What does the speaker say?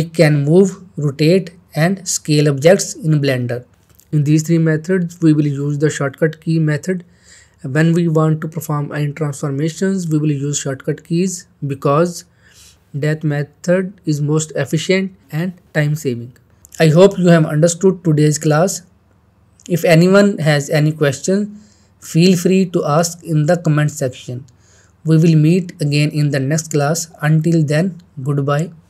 We can move, rotate and scale objects in Blender. In these three methods, we will use the shortcut key method. When we want to perform any transformations, we will use shortcut keys because that method is most efficient and time saving. I hope you have understood today's class. If anyone has any questions, feel free to ask in the comment section. We will meet again in the next class. Until then, goodbye.